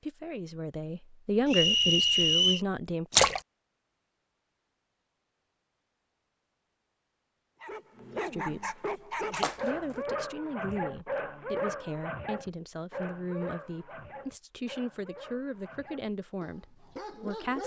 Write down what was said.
2 fairies were they. The younger, it is true, was not deemed... distributes. The other looked extremely gloomy. It was Care, fancied himself in the room of the Institution for the Cure of the Crooked and Deformed, where casts